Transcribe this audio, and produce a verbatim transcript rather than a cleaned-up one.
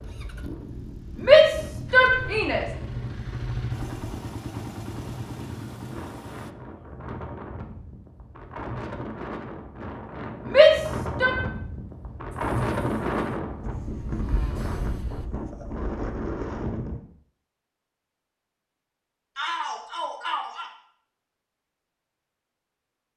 Mister Penis! Mister Ow! Ow! Ow!